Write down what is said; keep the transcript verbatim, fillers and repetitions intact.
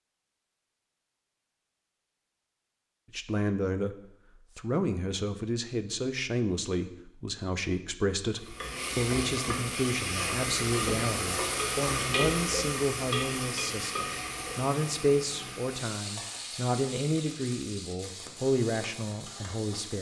landowner. Throwing herself at his head so shamelessly was how she expressed it. He reaches the conclusion that absolute reality forms one single harmonious system, not in space or time, not in any degree able, wholly rational and wholly spirit.